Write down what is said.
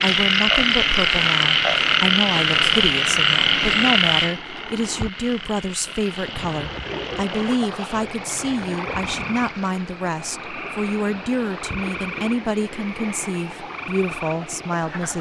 I wear nothing but purple now. I know I look hideous in it, but no matter. It is your dear brother's favorite color. I believe if I could see you, I should not mind the rest, for you are dearer to me than anybody can conceive." "Beautiful," smiled Mrs.